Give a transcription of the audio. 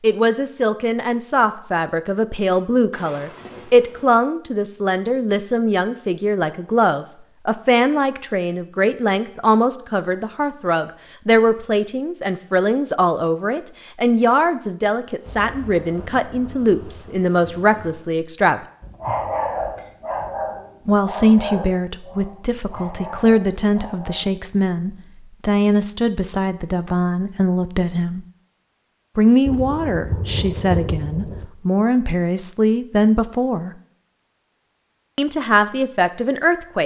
It was a silken and soft fabric of a pale blue color. It clung to the slender, lissom young figure like a glove. A fan-like train of great length almost covered the hearthrug. There were plaitings and frillings all over it, and yards of delicate satin ribbon cut into loops in the most recklessly extravagant. While Saint Hubert with difficulty cleared the tent of the Sheikh's men, Diana stood beside the divan and looked at him. "Bring me water," she said again, more imperiously than before. It seemed to have the effect of an earthquake.